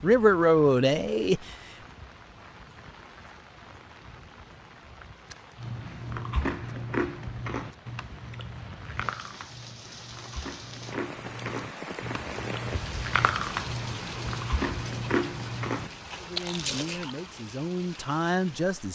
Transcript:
River Road, eh? The engineer makes his own time just as